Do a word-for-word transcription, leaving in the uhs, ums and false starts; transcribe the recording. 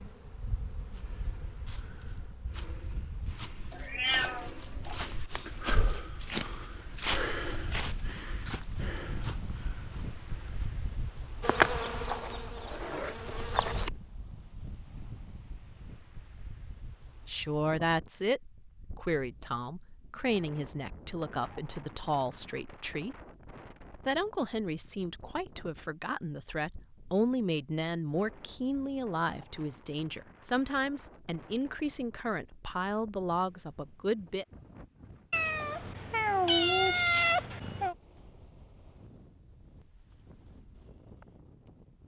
"Sure that's it?" queried Tom, craning his neck to look up into the tall, straight tree. That Uncle Henry seemed quite to have forgotten the threat only made Nan more keenly alive to his danger. Sometimes an increasing current piled the logs up a good bit.